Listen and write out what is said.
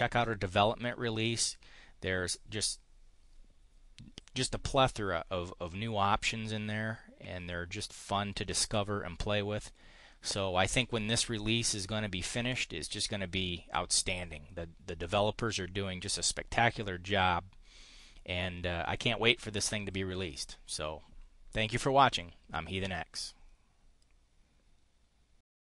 check out our development release. There's just a plethora of new options in there, and they're just fun to discover and play with. So I think when this release is going to be finished, it's just going to be outstanding. The developers are doing just a spectacular job, and I can't wait for this thing to be released. So thank you for watching. I'm Heathen X.